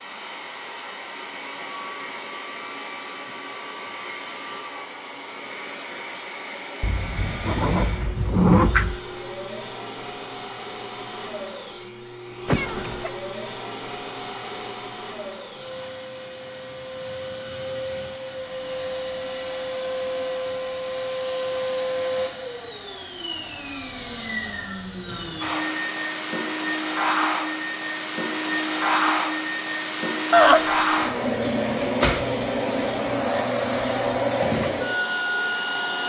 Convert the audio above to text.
(no speech)